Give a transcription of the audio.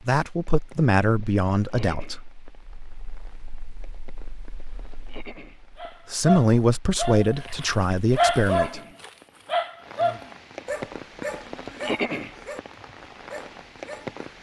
That will put the matter beyond a doubt. Simile was persuaded to try the experiment.